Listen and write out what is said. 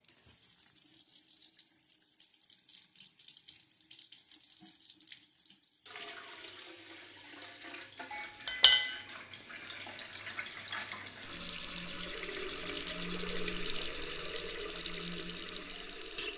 (no speech)